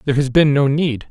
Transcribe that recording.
There has been no need.